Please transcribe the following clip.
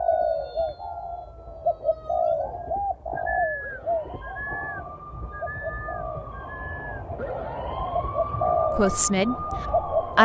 Quoth Smid,